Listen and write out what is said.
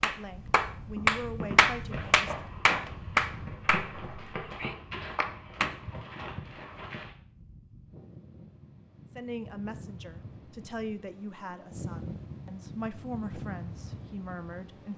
At length, when you were away fighting, Ernest, sending a messenger to tell you that you had a son. And my former friends, he murmured, and